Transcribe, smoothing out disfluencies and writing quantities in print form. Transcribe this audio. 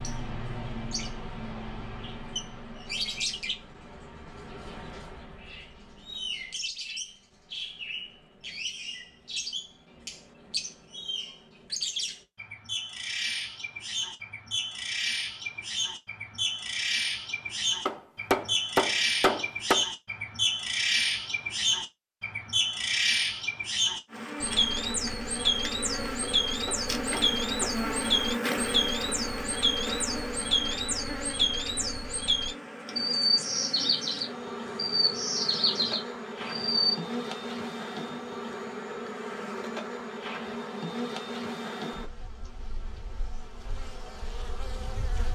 (no speech)